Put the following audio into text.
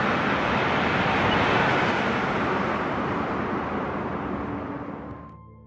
(no speech)